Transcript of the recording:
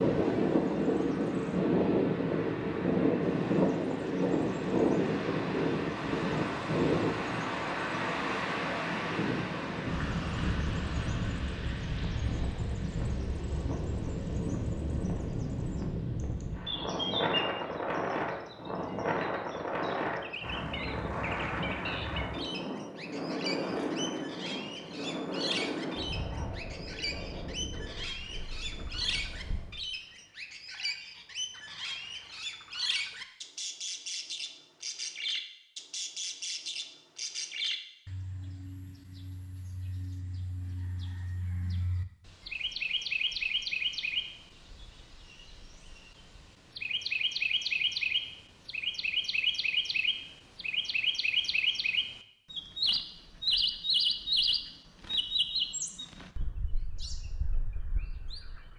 (no speech)